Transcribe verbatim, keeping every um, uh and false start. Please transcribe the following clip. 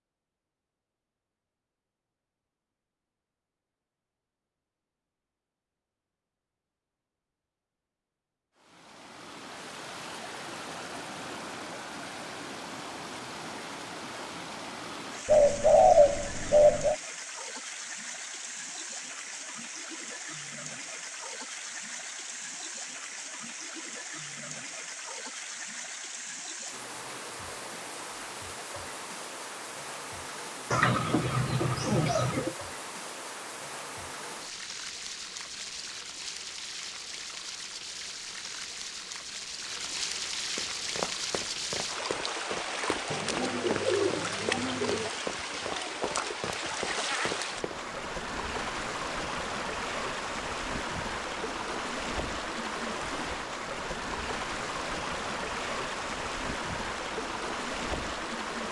(no speech)